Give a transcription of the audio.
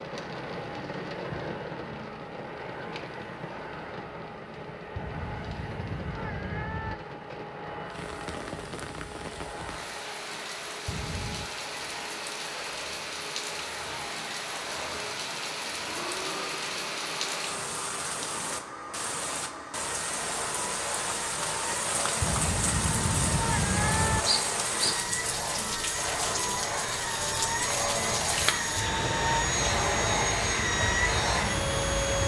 (no speech)